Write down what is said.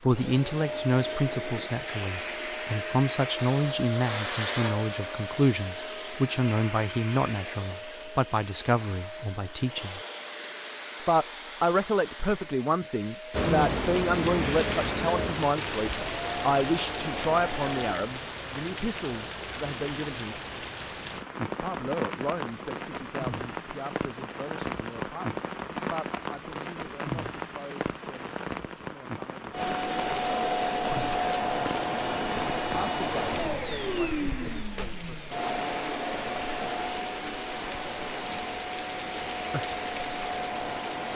For the intellect knows principles naturally, and from such knowledge in man comes the knowledge of conclusions, which are known by him not naturally, but by discovery or by teaching. But I recollect perfectly one thing, that being unwilling to let such talents of mine sleep, I wished to try upon the Arabs the new pistols that had been given to me. Parbleu alone spent 50,000 piastres in furnishings in your apartment, but I presume that you are not disposed to spend a similar sum every day. Last day I sacrificed this petty steed for a strong